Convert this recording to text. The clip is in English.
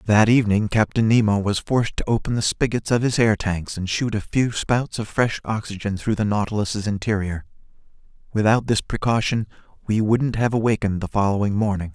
That evening, Captain Nemo was forced to open the spigots of his air tanks and shoot a few spouts of fresh oxygen through the Nautilus's interior. Without this precaution, we wouldn't have awakened the following morning.